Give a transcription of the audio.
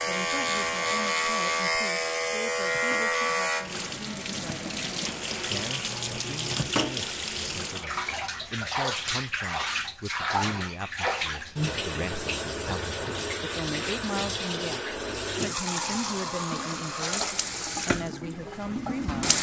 but instead we can only cut and paste, save for previous methods and retain the desired outcome. Well, green lighting is coincidence. In sharp contrast with the gloomy atmosphere, the rest is purposeful. It's only 8 miles from Gap, said Tennyson, who had been making inquiries. And as we have come 3 miles,